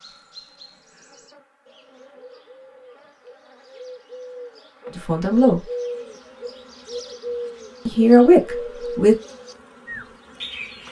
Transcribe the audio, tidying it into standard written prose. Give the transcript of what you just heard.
to Fontainebleau. Hear a wick with